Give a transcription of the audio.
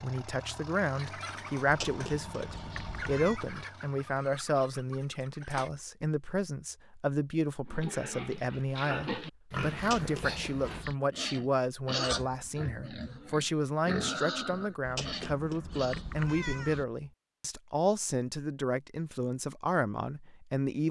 When he touched the ground, he rapped it with his foot. It opened, and we found ourselves in the enchanted palace, in the presence of the beautiful princess of the Ebony Isle. But how different she looked from what she was when I had last seen her, for she was lying stretched on the ground, covered with blood, and weeping bitterly. All sin to the direct influence of Ahriman and the evil